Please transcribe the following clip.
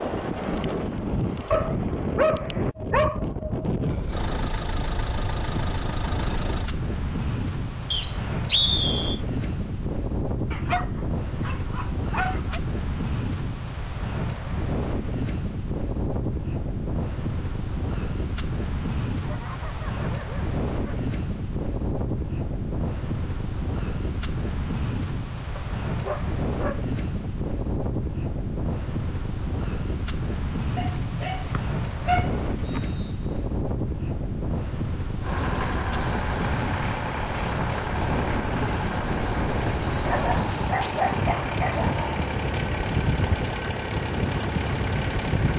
(no speech)